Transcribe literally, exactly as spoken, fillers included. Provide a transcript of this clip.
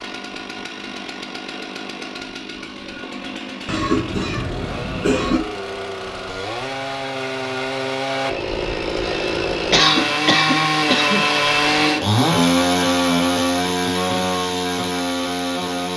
(no speech)